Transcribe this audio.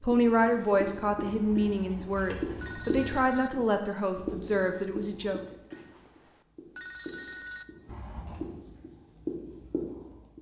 Pony Rider boys caught the hidden meaning in his words, but they tried not to let their hosts observe that it was a joke.